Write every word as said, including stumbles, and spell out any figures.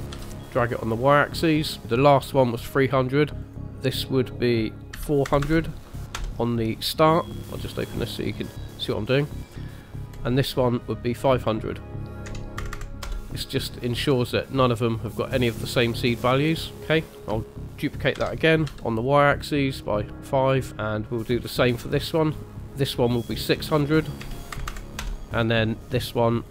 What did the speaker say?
Drag it on the y-axis. The last one was three hundred. This would be four hundred on the start. I'll just open this so you can see what I'm doing. And this one would be five hundred. This just ensures that none of them have got any of the same seed values. Okay, I'll duplicate that again on the y-axis by five, and we'll do the same for this one. This one will be six hundred, and then this one